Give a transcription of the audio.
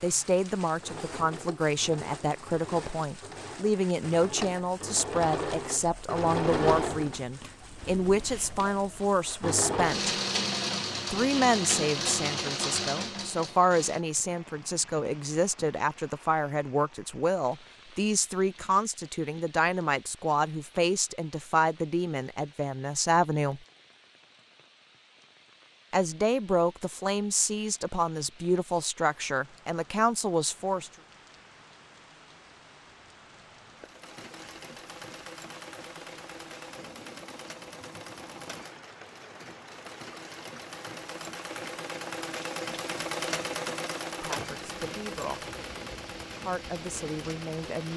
They stayed the march of the conflagration at that critical point, leaving it no channel to spread except along the wharf region, in which its final force was spent. 3 men saved San Francisco. So far as any San Francisco existed after the fire had worked its will, these 3 constituting the dynamite squad who faced and defied the demon at Van Ness Avenue. As day broke, the flames seized upon this beautiful structure, and the council was forced to Patrick's Cathedral. Part of the city remained a